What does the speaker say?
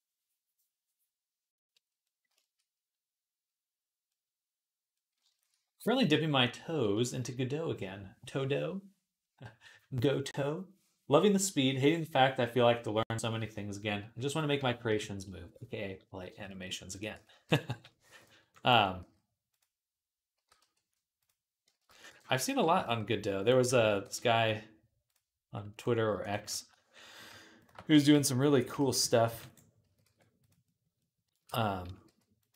Currently dipping my toes into Godot again. Todo? Go-to? Loving the speed, hating the fact that I feel like I have to learn so many things again. I just want to make my creations move, aka play animations again. I've seen a lot on Godot. There was this guy on Twitter or X who's doing some really cool stuff.